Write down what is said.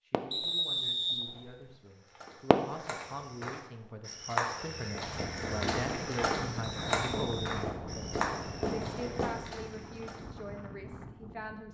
She easily wandered to the other swing, to a closet calmly waiting for the sparks to ferment, while Danny lurked behind a cubicle with a notebook. When his new classmate refused to join the risk, he found himself